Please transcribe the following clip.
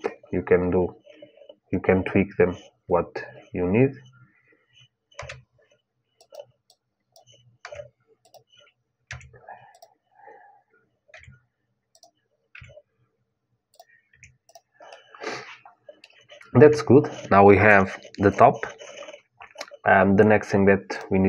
you can do. You can tweak them what you need. That's good. Now we have the top. The next thing that we need